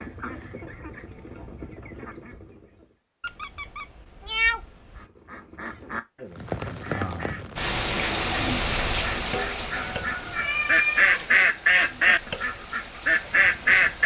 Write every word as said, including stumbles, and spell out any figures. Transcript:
(no speech)